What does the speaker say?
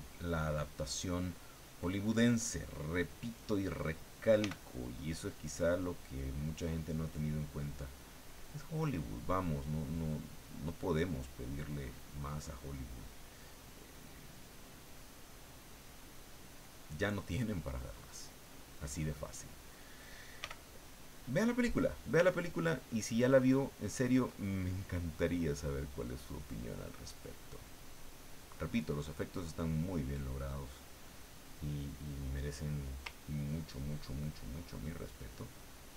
la adaptación hollywoodense. Repito y recalco, y eso es quizá lo que mucha gente no ha tenido en cuenta. Es Hollywood, vamos, no podemos pedirle más a Hollywood. Ya no tienen para dar más, así de fácil. Vea la película, y si ya la vio, en serio, me encantaría saber cuál es su opinión al respecto. Repito, los efectos están muy bien logrados y merecen mucho mi respeto.